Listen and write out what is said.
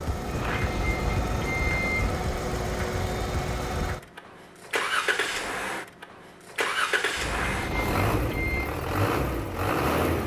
(no speech)